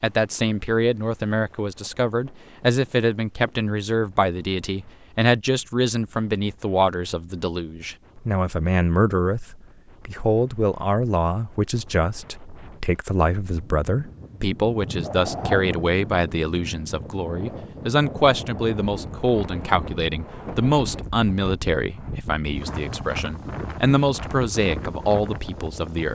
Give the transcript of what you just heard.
At that same period North America was discovered, as if it had been kept in reserve by the deity, and had just risen from beneath the waters of the deluge. Now if a man murdereth, behold, will our law, which is just, take the life of his brother? People which is thus carried away by the illusions of glory is unquestionably the most cold and calculating, the most unmilitary, if I may use the expression, and the most prosaic of all the peoples of the earth.